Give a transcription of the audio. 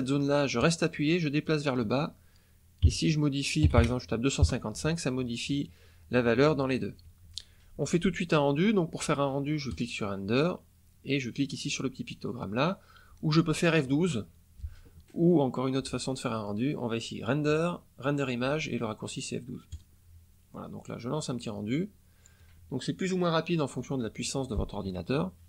Cette zone-là, je reste appuyé, je déplace vers le bas. Et si je modifie, par exemple, je tape 255, ça modifie la valeur dans les deux. On fait tout de suite un rendu. Donc pour faire un rendu, je clique sur Render. Et je clique ici sur le petit pictogramme là. Ou je peux faire F12. Ou encore une autre façon de faire un rendu. On va ici Render, Render Image, et le raccourci c'est F12. Voilà, donc là je lance un petit rendu. Donc c'est plus ou moins rapide en fonction de la puissance de votre ordinateur.